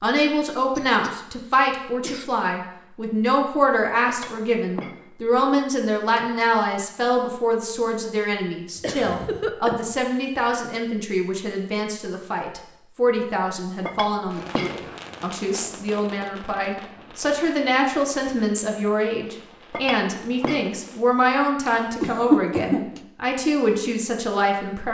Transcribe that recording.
Unable to open out, to fight, or to fly, with no quarter asked or given, the Romans and their Latin allies fell before the swords of their enemies, till, of the 70,000 infantry which had advanced to the fight, 40,000 had fallen on the field. Malchus, the old man replied, such are the natural sentiments of your age, and, methinks, were my own time to come over again, I too would choose such a life in preference